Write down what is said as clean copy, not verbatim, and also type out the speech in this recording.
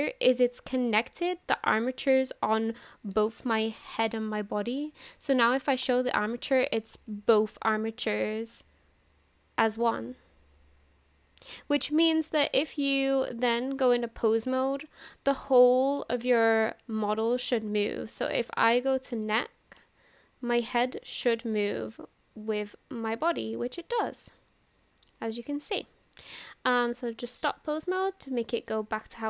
is it's connected the armatures on both my head and my body. So now if I show the armature, it's both armatures as one. Which means that if you then go into pose mode, the whole of your model should move. So if I go to neck, my head should move with my body, which it does, as you can see. So just stop pose mode to make it go back to how